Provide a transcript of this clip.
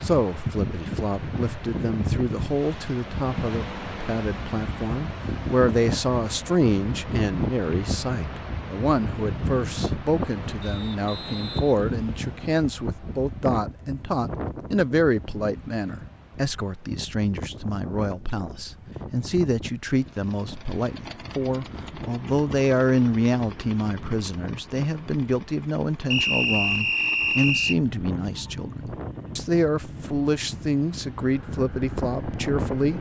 So Flippity-Flop lifted them through the hole to the top of the padded platform, where they saw a strange and merry sight. The one who had first spoken to them now came forward and shook hands with both Dot and Tot in a very polite manner. "Escort these strangers to my royal palace, and see that you treat them most politely, for, although they are in reality my prisoners, they have been guilty of no intentional wrong and seem to be nice children." "They are foolish things," agreed Flippityflop, cheerfully.